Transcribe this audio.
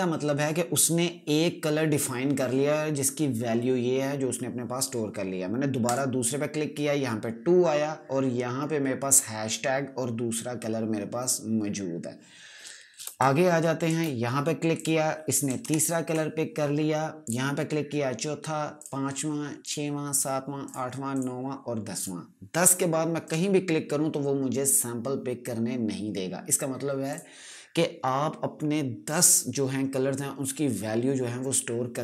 मतलब है कि उसने एक कलर डिफाइन कर लिया है जिसकी वैल्यू ये है जो उसने अपने पास स्टोर कर लिया। मैंने दोबारा दूसरे पे क्लिक किया, यहाँ पे 2 आया और यहाँ पे मेरे पास हैशटैग और दूसरा कलर मेरे पास मौजूद है। आगे आ जाते हैं, यहाँ पे क्लिक किया, इसने तीसरा कलर पिक कर लिया, यहाँ पे क्लिक किया, चौथा, 5वां, 6वां, 7वां, 8वां, 9वां और 10वां। 10 के बाद मैं कहीं भी क्लिक करूँ तो वो मुझे सैंपल पिक करने नहीं देगा। इसका मतलब है कि आप अपने 10 जो हैं कलर्स हैं उसकी वैल्यू जो है वो स्टोर कर